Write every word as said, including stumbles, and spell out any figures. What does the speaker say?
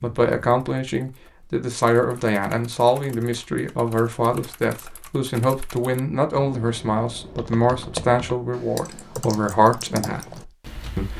but by accomplishing the desire of Diana and solving the mystery of her father's death, Lucien hoped to win not only her smiles, but a more substantial reward over her heart and hand.